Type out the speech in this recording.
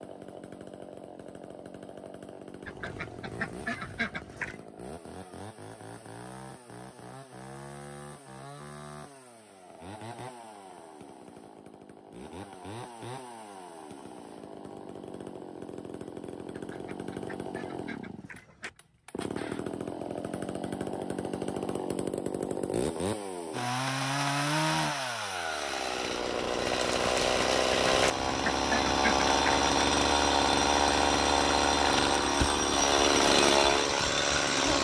(no speech)